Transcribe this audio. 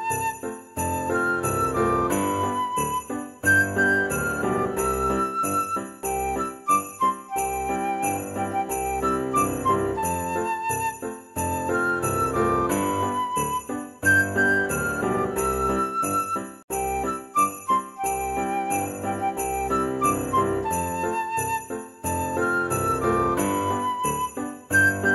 (no speech)